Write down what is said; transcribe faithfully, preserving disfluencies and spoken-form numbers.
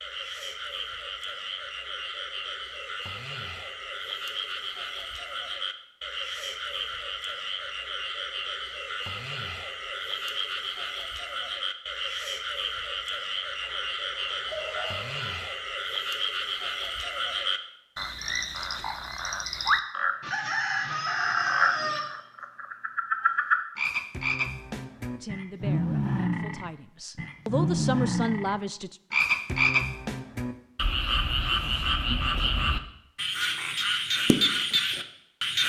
Tim the Bear with painful tidings. Although the summer sun lavished its